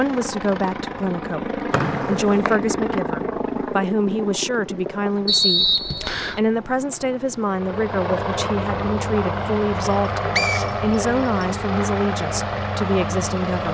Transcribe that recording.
One was to go back to Glennacoat and join Fergus MacIvor, by whom he was sure to be kindly received, and in the present state of his mind the rigor with which he had been treated fully absolved him, in his own eyes, from his allegiance to the existing government.